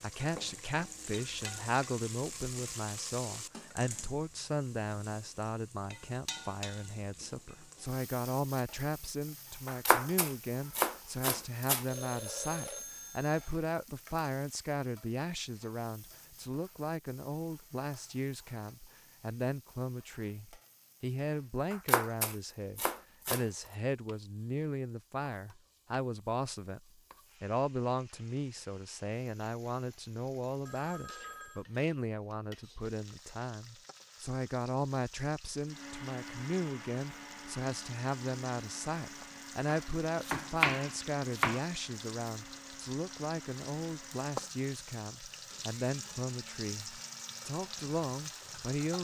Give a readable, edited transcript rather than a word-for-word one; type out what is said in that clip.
I catched a catfish and haggled him open with my saw, and toward sundown I started my campfire and had supper. So I got all my traps into my canoe again so as to have them out of sight, and I put out the fire and scattered the ashes around to look like an old last year's camp, and then clumb a tree. He had a blanket around his head, and his head was nearly in the fire. I was boss of it. It all belonged to me, so to say, and I wanted to know all about it. But mainly I wanted to put in the time. So I got all my traps into my canoe again so as to have them out of sight, and I put out the fire and scattered the ashes around to look like an old last year's camp, and then clumb a tree. Talked along, but he only